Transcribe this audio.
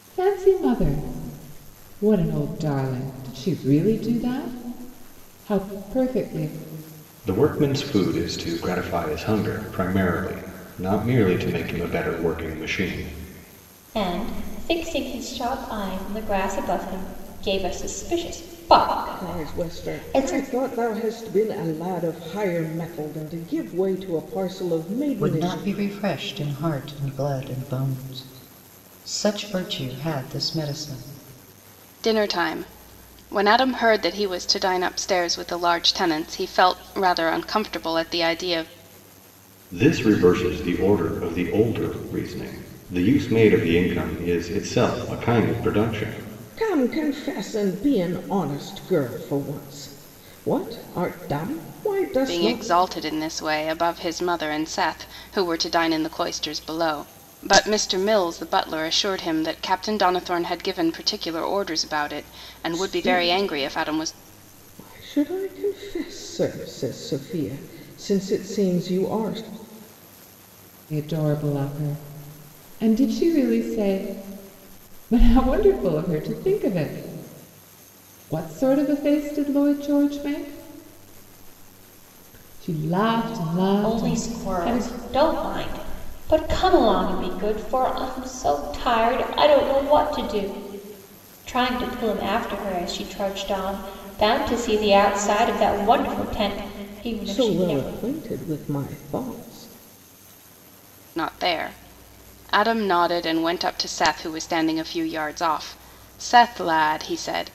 Fancy Mother! What an old darling. Did she really do that? How perfectly... The workman's food is to gratify his hunger, primarily, not merely to make him a better working machine. And, fixing his sharp eyes on the grass above him, gave a suspicious bark. Cries Wester, I thought thou hadst been a lad of higher mettle than to give way to a parcel of maidenage. Would not be refreshed in heart and blood and bones. Such virtue had this medicine. Dinner time. When Adam heard that he was to dine upstairs with the large tenants, he felt rather uncomfortable at the idea of... This reverses the order of the older reasoning. The use made of the income is itself a kind of production. Come, confess and be an honest girl for once. What, art dumb? Why dost being not... exalted in this way above his mother and Seth, who were to dine in the cloisters below. But Mr. Mills, the butler, assured him that Captain Donnithorne had given particular orders about it, and would be very angry if Adam was... Why should I confess, sir, says Sophia, since it seems you are... The adorable of her. And did she really say... But how wonderful of her to think of it! What sort of a face did Lloyd George make? She laughed and laughed. Only squirrels. Don't mind. But come along and be good, for I'm so tired I don't know what to do. Trying to pull him after her as she trudged on, bound to see the outside of that wonderful tent, even if she never... So well acquainted with my thoughts. Not there. Adam nodded and went up to Seth, who was standing a few yards off. Seth, lad, he said,